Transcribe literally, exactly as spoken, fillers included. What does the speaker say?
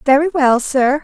Very well, sir.